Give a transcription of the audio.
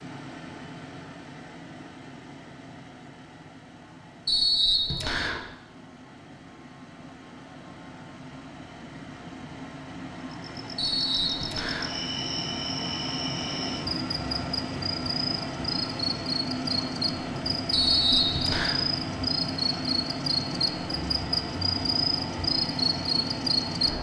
(no speech)